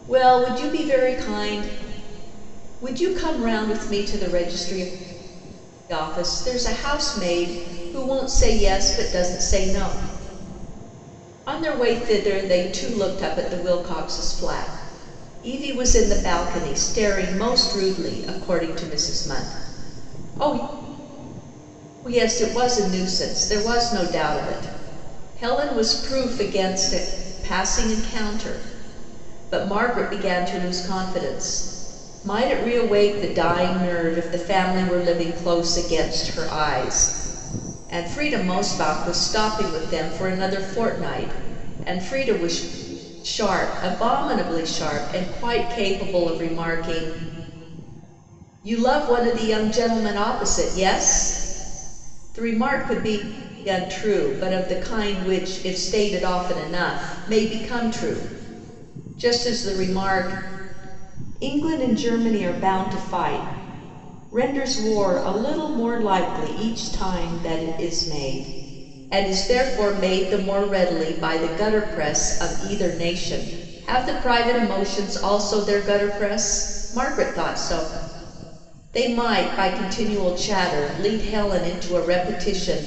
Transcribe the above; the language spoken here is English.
Well, would you be very kind? Would you come round with me to the registry office? There's a housemaid who won't say yes but doesn't say no. On their way thither, they too looked up at the Wilcoxes' flat. Evie was in the balcony, staring most rudely, according to Mrs. Munt. Oh, yes, it was a nuisance. There was no doubt of it. Helen was proof against a passing encounter. But Margaret began to lose confidence. Might it reawake the dying nerve if the family were living close against her eyes? And Frida Mosbach was stopping with them for another fortnight, and Frida was sharp, abominably sharp, and quite capable of remarking, "You love one of the young gentlemen opposite, yes?" The remark could be untrue, but of the kind which, if stated often enough, may become true. Just as the remark, "England and Germany are bound to fight," renders war a little more likely each time that it is made, and is therefore made the more readily by the gutter press of either nation. Have the private emotions also their gutter press? Margaret thought so. They might, by continual chatter, lead Helen into a repetition